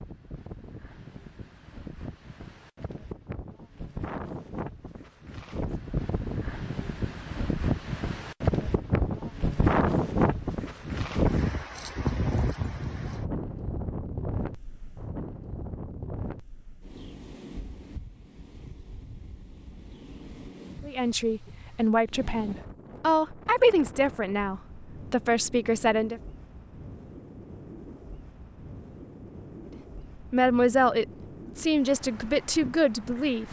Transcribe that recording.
Entry and wiped her pen. Oh, everything's different now, the first speaker said Mademoiselle, it seemed just a bit too good to believe.